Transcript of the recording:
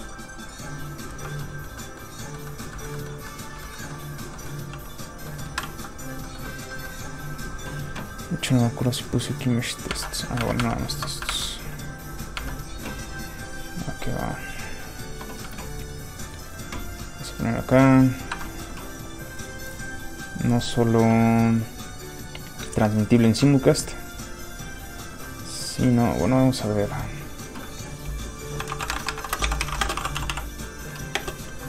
De hecho, no me acuerdo si puse aquí mis tests. Ah, bueno, nada más tests. Aquí va. Vamos a poner acá. No solo transmitible en simulcast, sino, bueno, vamos a ver.